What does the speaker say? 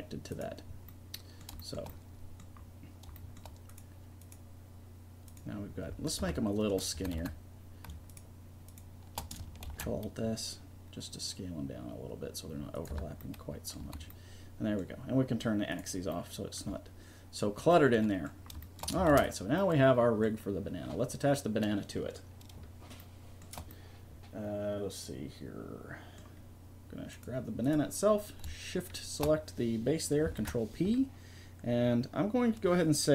connected to that. So now we've got, let's make them a little skinnier. Control this just to scale them down a little bit so they're not overlapping quite so much. And there we go. And we can turn the axes off so it's not so cluttered in there. Alright, so now we have our rig for the banana. Let's attach the banana to it. Let's see here. I'm going to grab the banana itself, shift select the base there, Control P, and I'm going to go ahead and say